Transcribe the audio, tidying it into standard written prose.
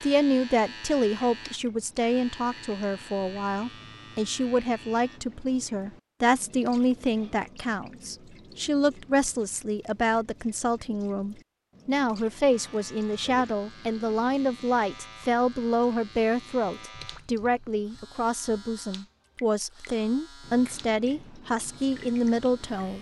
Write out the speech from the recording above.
Thea knew that Tilly hoped she would stay and talk to her for a while, and she would have liked to please her. That's the only thing that counts. She looked restlessly about the consulting room. Now her face was in the shadow, and the line of light fell below her bare throat, directly across her bosom. Was thin, unsteady, husky in the middle tone.